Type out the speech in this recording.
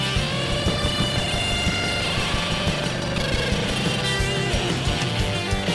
(no speech)